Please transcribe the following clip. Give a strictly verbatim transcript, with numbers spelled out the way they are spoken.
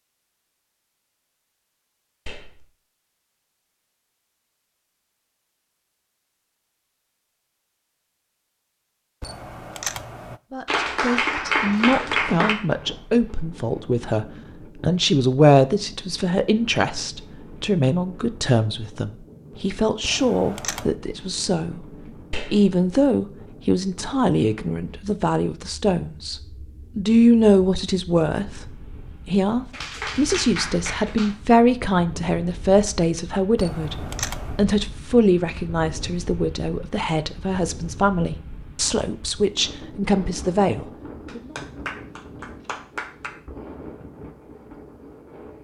But they had not found much open fault with her, and she was aware that it was for her interest to remain on good terms with them. He felt sure that it was so, even though he was entirely ignorant of the value of the stones. "Do you know what it is worth?" he asked. Missus Eustace had been very kind to her in the first days of her widowhood, and had fully recognised her as the widow of the head of her husband's family. Slopes, which encompassed the vale,